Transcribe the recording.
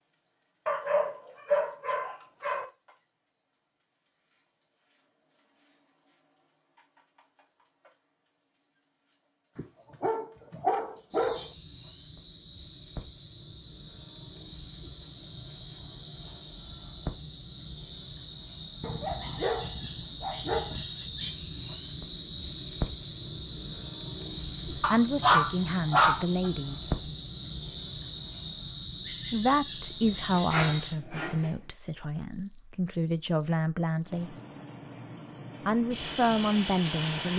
and was shaking hands with the ladies. "That is how I interpret the note, citoyenne," concluded Chauvelin blandly, and was firm on bending the